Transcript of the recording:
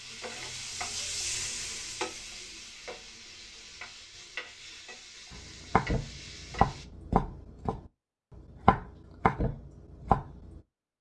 (no speech)